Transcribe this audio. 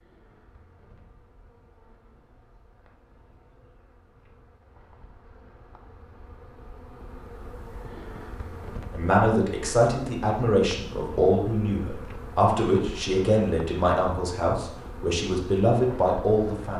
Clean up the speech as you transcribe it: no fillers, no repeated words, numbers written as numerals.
A manner that excited the admiration of all who knew her, after which she again lived in my uncle's house, where she was beloved by all the family.